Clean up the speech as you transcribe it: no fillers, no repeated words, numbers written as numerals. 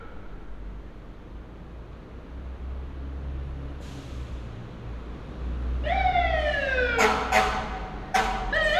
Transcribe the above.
(no speech)